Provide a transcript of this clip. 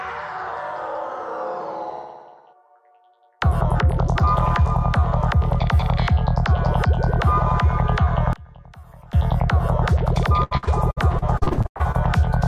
(no speech)